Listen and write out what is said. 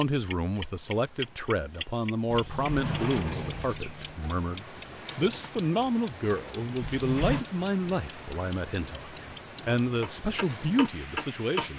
his room with a selective tread upon the more prominent blooms of the carpet, and murmured, "This phenomenal girl will be the light of my life while I am at Hintock, and the special beauty of the situation